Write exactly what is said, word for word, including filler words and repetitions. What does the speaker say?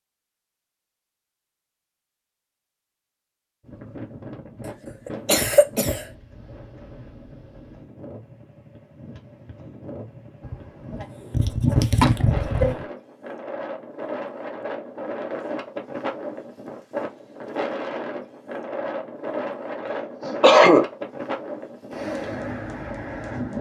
(no speech)